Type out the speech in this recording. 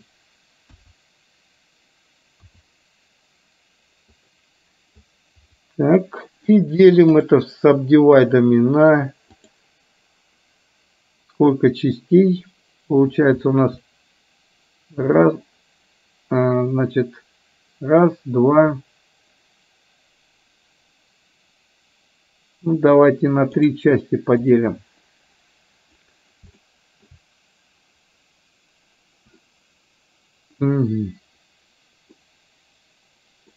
Так, и делим это с сабдивайдами на сколько частей. Получается у нас раз, 2. Ну, давайте на 3 части поделим.